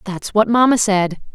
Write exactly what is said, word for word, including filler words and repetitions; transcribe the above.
That's what Mama said.